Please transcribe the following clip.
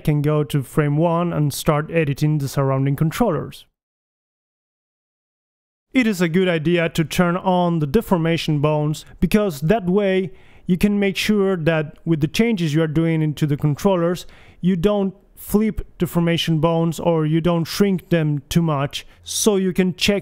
can go to frame 1 and start editing the surrounding controllers. It is a good idea to turn on the deformation bones, because that way you can make sure that with the changes you are doing into the controllers, you don't flip deformation bones or you don't shrink them too much, so you can check